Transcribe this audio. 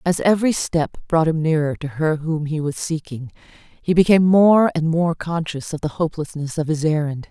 As every step brought him nearer to her whom he was seeking, he became more and more conscious of the hopelessness of his errand.